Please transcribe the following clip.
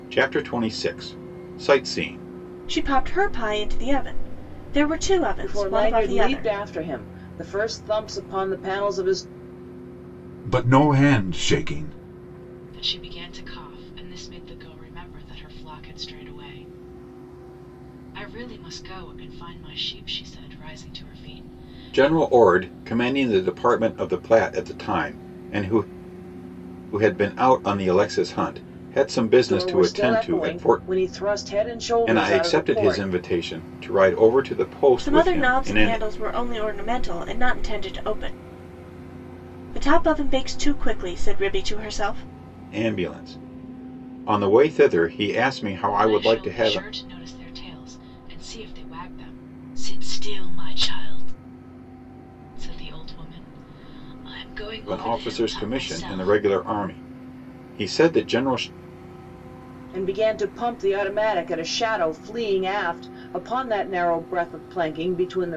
Chapter 26. Sightseeing. She popped her pie into the oven. There were 2 ovens, one above the other. Leaped after him. The first thumps upon the panels of his... But no hand shaking. Then she began to cough, and this made the girl remember that her flock had strayed away. I really must go and find my sheep, she said, rising to her feet. General Ord, commanding the Department of the Platte at the time, and who had been out on the Alexis hunt, had some business to attend to at Fort, when he thrust head and shoulders and I accepted his invitation to ride over to the post with him. Some other knobs and handles were only ornamental and not intended to open. The top oven bakes too quickly, said Ribby to herself. Ambulance. On the way thither, he asked me how I would like to have... Sure to notice their tails and see if they wag them. Sit still, my child, said the old woman. I'm going over an officer's commission in the regular army. He said that General... and began to pump the automatic at a shadow fleeing aft upon that narrow breadth of planking between the